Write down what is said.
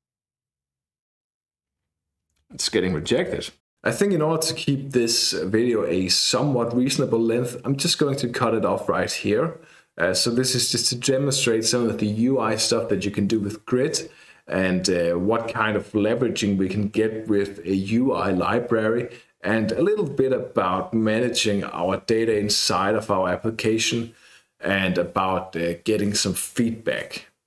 It's getting rejected. I think in order to keep this video a somewhat reasonable length, I'm just going to cut it off right here. So this is just to demonstrate some of the UI stuff that you can do with Grid, and what kind of leveraging we can get with a UI library, and a little bit about managing our data inside of our application, and about getting some feedback.